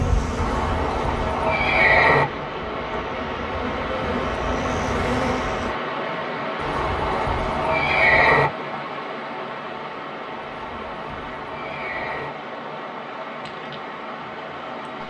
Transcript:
(no speech)